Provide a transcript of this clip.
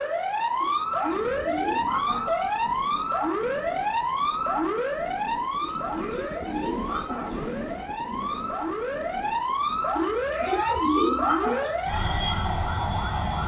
(no speech)